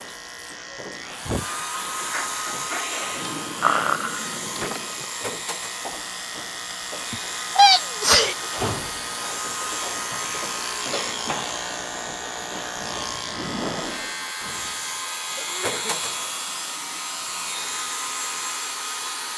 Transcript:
(no speech)